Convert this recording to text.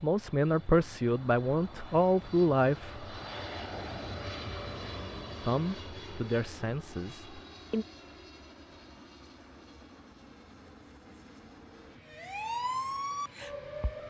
Most men are pursued by want all through life. Come to their senses.